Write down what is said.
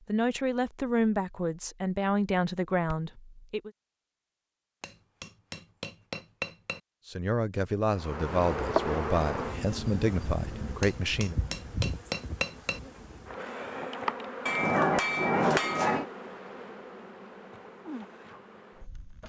The notary left the room backwards and bowing down to the ground. It was Senora Gavilaso de Valdez rolled by, handsome and dignified, in a great machinery.